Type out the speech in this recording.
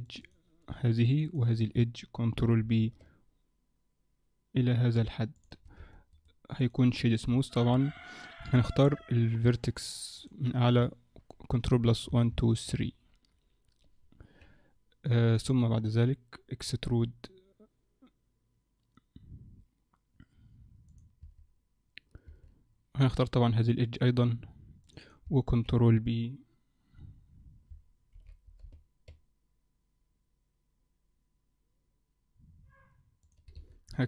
هذه وهذه الإيدج كنترول بي إلى هذا الحد، هيكون شيد سموث. طبعا هنختار الفيرتكس من أعلى كنترول بلس 1 2 3، ثم بعد ذلك اكسترود هنختار طبعا هذه الإيدج أيضا وكنترول بي